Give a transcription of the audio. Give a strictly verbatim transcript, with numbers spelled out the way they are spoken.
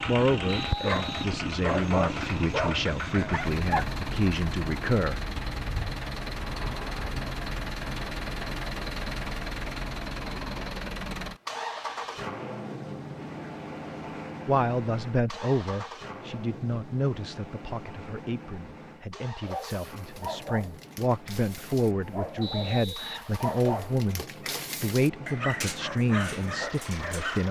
Moreover, and this is a remark to which we shall frequently have occasion to recur, while thus bent over, she did not notice that the pocket of her apron had emptied itself into the spring. Walked bent forward with drooping head, like an old woman. The weight of the bucket strained and stiffened her thin